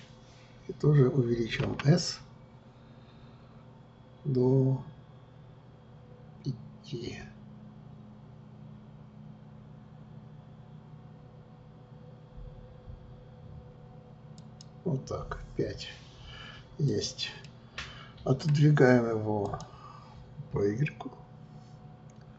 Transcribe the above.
И тоже увеличиваем S до 5. Вот так, 5 есть. Отодвигаем его по Y.